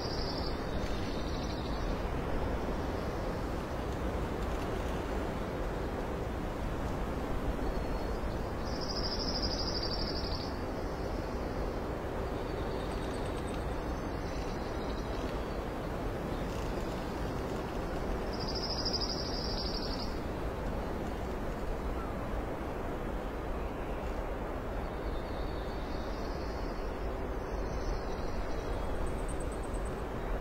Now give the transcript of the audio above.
(no speech)